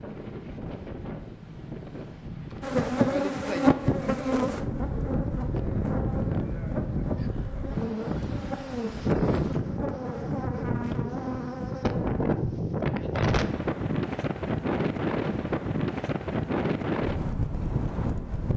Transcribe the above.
(no speech)